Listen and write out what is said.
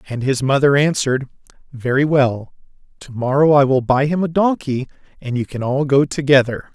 And his mother answered, "Very well. Tomorrow I will buy him a donkey, and you can all go together."